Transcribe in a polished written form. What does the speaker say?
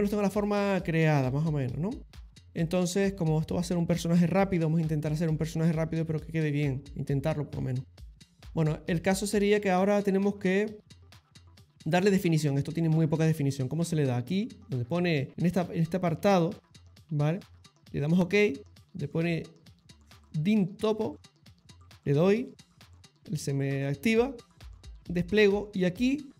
esto de la forma creada, más o menos, ¿no? Entonces, como esto va a ser un personaje rápido, vamos a intentar hacer un personaje rápido, pero que quede bien. Intentarlo, por lo menos. Bueno, el caso sería que ahora tenemos que darle definición. Esto tiene muy poca definición. ¿Cómo se le da? Aquí, donde pone, en este apartado, ¿vale? Le damos OK, le pone DIN topo, le doy, se me activa, despliego, y aquí